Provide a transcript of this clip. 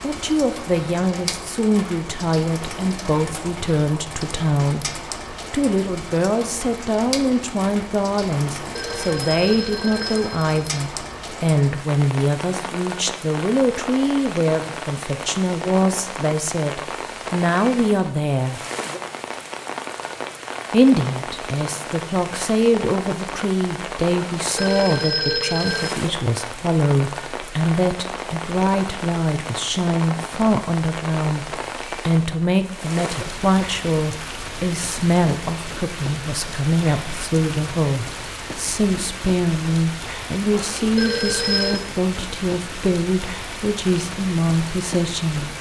The two of the youngest soon grew tired and both returned to town. Two little girls sat down and twined garlands, so they did not go either. And when the others reached the willow tree where the confectioner was, they said, "Now we are there." Indeed, as the clock sailed over the tree, Davy saw that the trunk of it was hollow, and that a bright light was shining far underground, and to make the matter quite sure, a smell of cooking was coming up through the hole. "So spare me, and receive the small quantity of gold which is in my possession,"